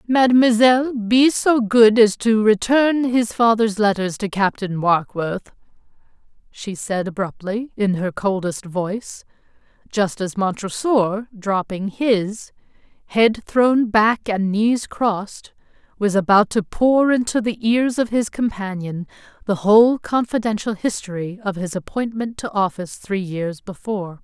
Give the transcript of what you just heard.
Mademoiselle, be so good as to return his father's letters to Captain Warkworth," she said abruptly, in her coldest voice, just as Montresor, dropping his, head thrown back and knees crossed, was about to pour into the ears of his companion the whole confidential history of his appointment to office 3 years before.